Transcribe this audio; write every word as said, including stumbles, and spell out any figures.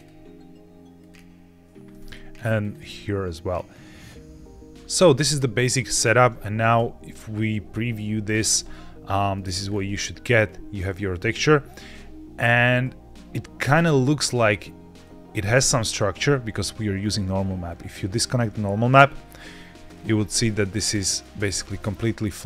and here as well. So this is the basic setup, and now if we preview this, um, this is what you should get. You have your texture, and it kind of looks like it has some structure because we are using normal map. If you disconnect the normal map, you would see that this is basically completely